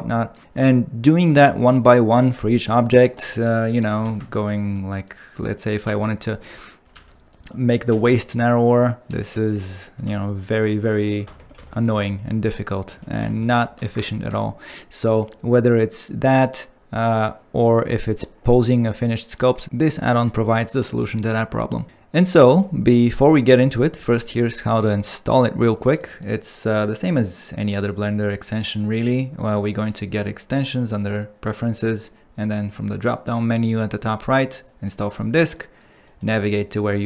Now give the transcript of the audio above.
whatnot. And doing that one by one for each object, you know, going like, let's say if I wanted to make the waist narrower, this is, you know, very, very annoying and difficult and not efficient at all. So whether it's that or if it's posing a finished sculpt, this add-on provides the solution to that problem. And so before we get into it, first here's how to install it real quick. It's the same as any other Blender extension really. Well, we're going to get extensions under preferences, and then from the drop down menu at the top right, install from disk, navigate to where you